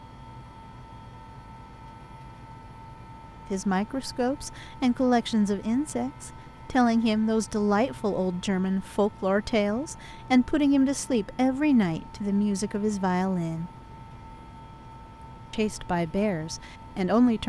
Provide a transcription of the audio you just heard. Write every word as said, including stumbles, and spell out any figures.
his microscopes and collections of insects, telling him those delightful old German folklore tales, and putting him to sleep every night to the music of his violin. Chased by bears, and only